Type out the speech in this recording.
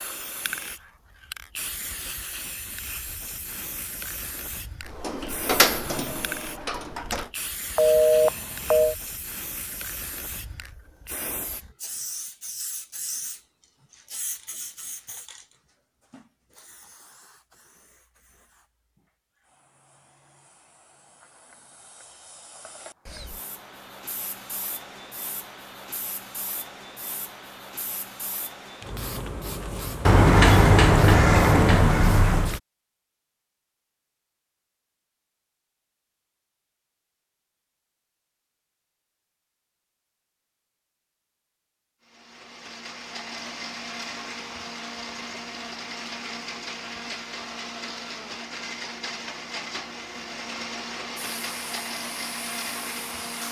(no speech)